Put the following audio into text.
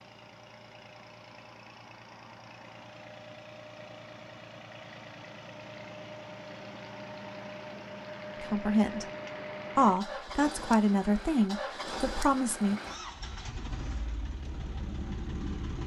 Comprehend. Ah, that's quite another thing. But promise me,